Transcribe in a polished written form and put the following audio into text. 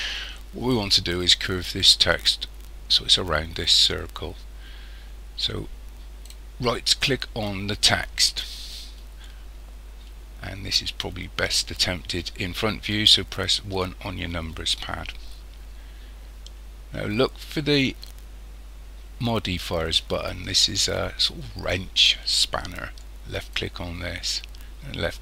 What we want to do is curve this text so it's around this circle. So right click on the text, and this is probably best attempted in front view, so press 1 on your numbers pad. Now look for the modifiers button. This is a sort of wrench spanner. Left click on this and left